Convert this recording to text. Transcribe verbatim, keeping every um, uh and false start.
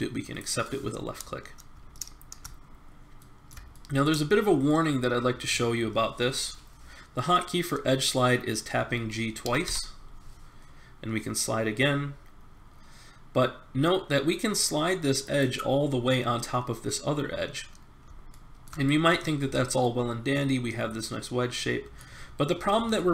that we can accept it with a left click. Now there's a bit of a warning that I'd like to show you about this. The hotkey for edge slide is tapping G twice, and we can slide again. But note that we can slide this edge all the way on top of this other edge. And we might think that that's all well and dandy, we have this nice wedge shape. But the problem that we're